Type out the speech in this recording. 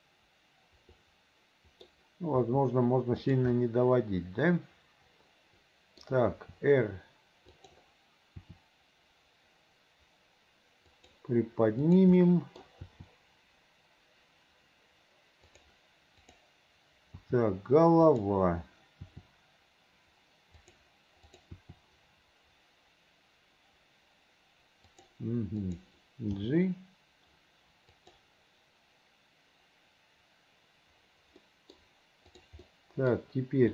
Возможно, можно сильно не доводить, да? Так, R приподнимем. Так, голова. G. Так, теперь